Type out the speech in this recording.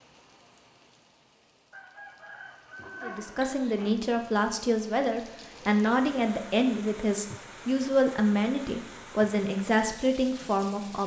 After discussing the nature of last year's weather and nodding at the end with his usual amenity was an exasperating form of